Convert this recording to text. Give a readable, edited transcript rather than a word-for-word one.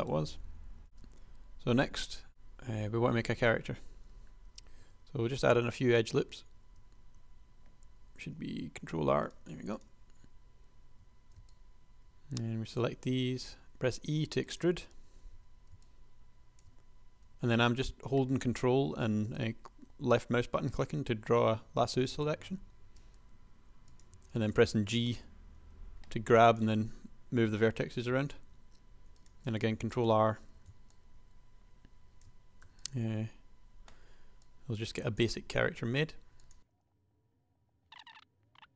that was. So next we want to make a character. So we'll just add in a few edge loops. Should be Control R, there we go. And we select these, press E to extrude. And then I'm just holding Control and left mouse button clicking to draw a lasso selection. And then pressing G to grab and then move the vertexes around. And again Control R. We'll just get a basic character made.